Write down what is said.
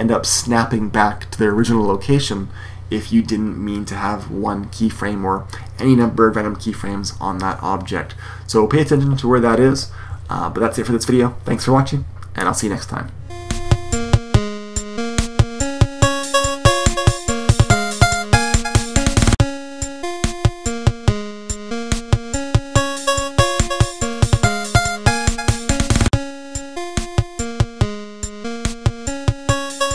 end up snapping back to their original location if you didn't mean to have one keyframe or any number of random keyframes on that object. So pay attention to where that is. But that's it for this video. Thanks for watching, and I'll see you next time.